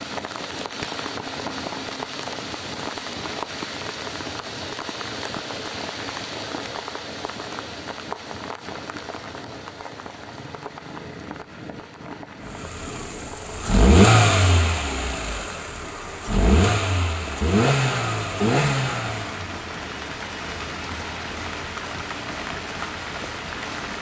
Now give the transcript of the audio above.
(no speech)